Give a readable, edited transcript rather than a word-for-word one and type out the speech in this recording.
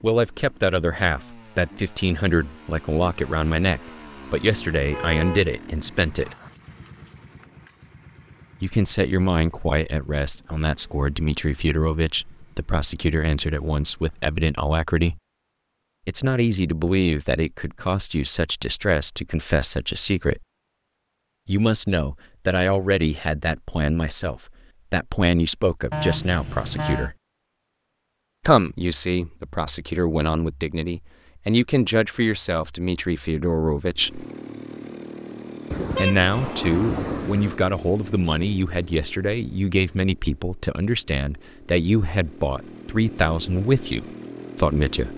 Well, I've kept that other half, that 1,500, like a locket round my neck, but yesterday I undid it and spent it. You can set your mind quite at rest on that score, Dmitry Fyodorovich, the prosecutor answered at once with evident alacrity. It's not easy to believe that it could cost you such distress to confess such a secret. You must know that I already had that plan myself, that plan you spoke of just now, prosecutor. Come, you see, the prosecutor went on with dignity, and you can judge for yourself, Dmitry Fyodorovich. And now, too, when you've got a hold of the money you had yesterday, you gave many people to understand that you had bought 3,000 with you, thought Mitya.